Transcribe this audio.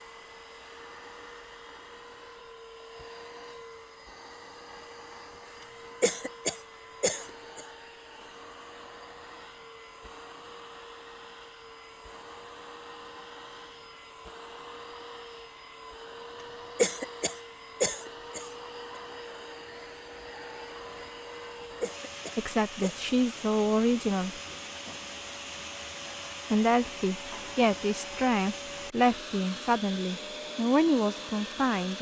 Except that she's so original and healthy, yet his strength left him suddenly, and when he was confined,